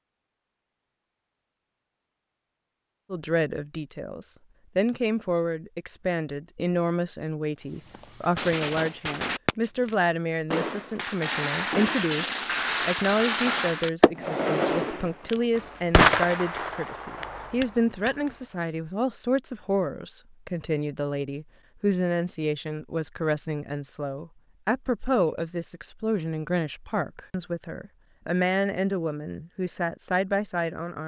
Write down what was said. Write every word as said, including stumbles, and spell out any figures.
dread of details. Then came forward, expanded, enormous and weighty, offering a large hand. Mister Vladimir and the Assistant Commissioner introduced, acknowledged each other's existence with punctilious and guarded courtesy. He has been threatening society with all sorts of horrors, continued the lady, whose enunciation was caressing and slow. Apropos of this explosion in Greenwich Park, with her, a man and a woman who sat side by side on arms.